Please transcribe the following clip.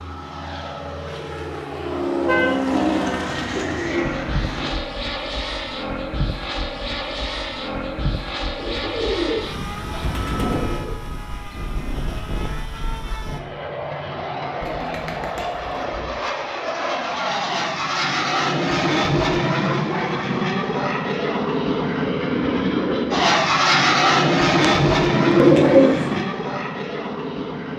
(no speech)